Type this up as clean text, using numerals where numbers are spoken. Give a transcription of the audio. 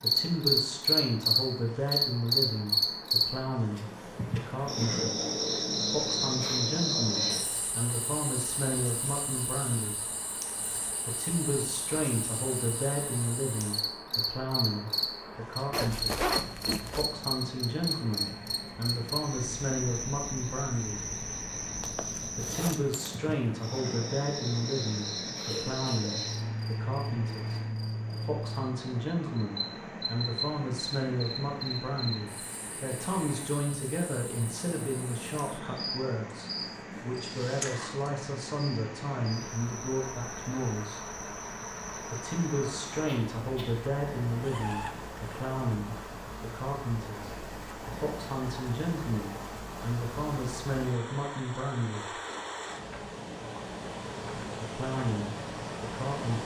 The timbers strain to hold the dead and the living, the ploughman, the carpenter, the fox-hunting gentleman, and the farmer's smelling of mutton brandy. The timbers strain to hold the dead and the living, the ploughman, the carpenter, the fox-hunting gentleman, and the farmer's smelling of mutton brandy. The timbers strain to hold the dead and the living, the ploughman, the carpenters, fox-hunting gentlemen, and the farmers smelling of mutton brandy. Their tongues join together in syllabing the sharp-cut words, which forever slice asunder time and the broad-backed moors. The timbers strain to hold the dead and the living, the ploughman, the carpenters, the fox-hunting gentlemen, and the farmers smelling of mutton brandy. The ploughman, the carpenter,